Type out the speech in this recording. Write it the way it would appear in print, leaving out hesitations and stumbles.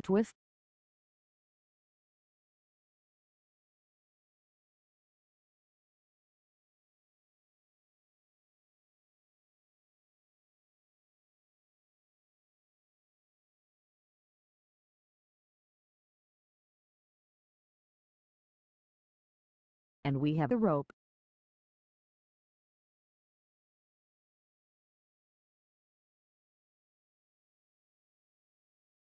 twist, and we have the rope.